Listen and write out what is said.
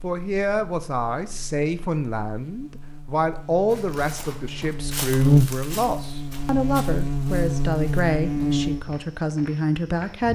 For here was I, safe on land, while all the rest of the ship's crew were lost. And a lover, whereas Dolly Gray, as she called her cousin behind her back, had